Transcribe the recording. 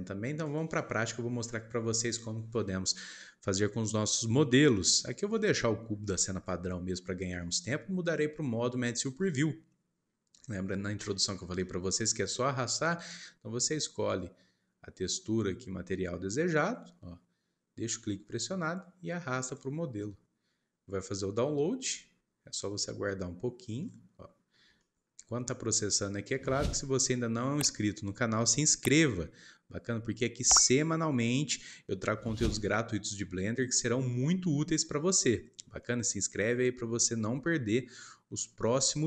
também. Então vamos para a prática, eu vou mostrar aqui para vocês como podemos fazer com os nossos modelos. Aqui eu vou deixar o cubo da cena padrão mesmo para ganharmos tempo e mudarei para o modo Medicil Preview. Lembrando na introdução que eu falei para vocês que é só arrastar, então você escolhe a textura aqui, material desejado, ó, deixa o clique pressionado e arrasta para o modelo. Vai fazer o download, é só você aguardar um pouquinho, ó. Enquanto está processando aqui, é claro que se você ainda não é inscrito no canal, se inscreva. Bacana, porque aqui semanalmente eu trago conteúdos gratuitos de Blender que serão muito úteis para você. Bacana, se inscreve aí para você não perder os próximos